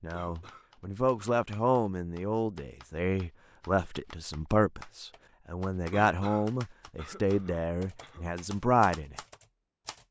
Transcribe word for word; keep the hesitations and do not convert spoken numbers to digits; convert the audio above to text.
Now, when folks left home in the old days, they left it to some purpose, and when they got home they stayed there and had some pride in it.